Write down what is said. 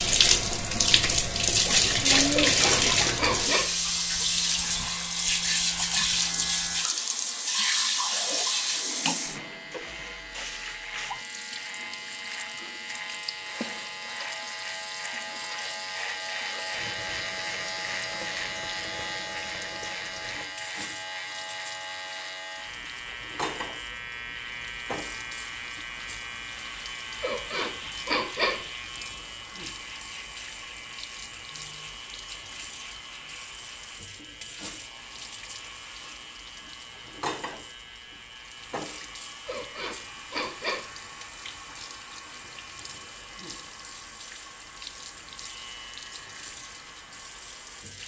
(no speech)